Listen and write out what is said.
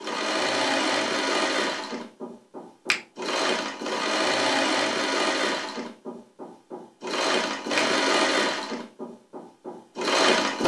(no speech)